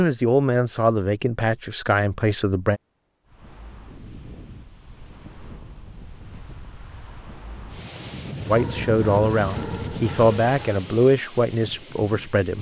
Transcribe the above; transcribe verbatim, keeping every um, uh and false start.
As the old man saw the vacant patch of sky in place of the branch, whites showed all around. He fell back and a bluish whiteness overspread him.